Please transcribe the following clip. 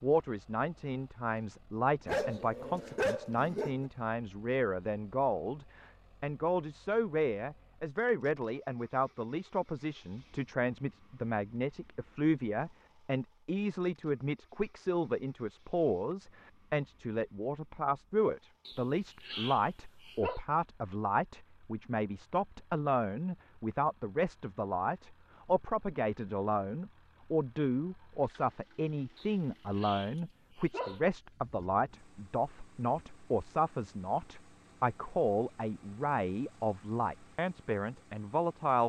Water is 19 times lighter and by consequence 19 times rarer than gold, and gold is so rare as very readily and without the least opposition to transmit the magnetic effluvia and easily to admit quicksilver into its pores and to let water pass through it. The least light or part of light which may be stopped alone without the rest of the light, or propagated alone, or do or suffer anything alone, which the rest of the light doth not or suffers not, I call a ray of light. Transparent and volatile